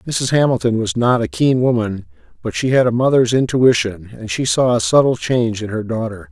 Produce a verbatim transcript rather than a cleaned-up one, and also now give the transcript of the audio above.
Missus Hamilton was not a keen woman, but she had a mother's intuition, and she saw a subtle change in her daughter.